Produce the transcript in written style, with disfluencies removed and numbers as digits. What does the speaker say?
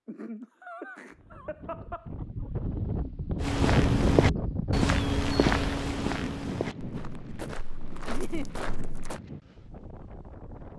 (no speech)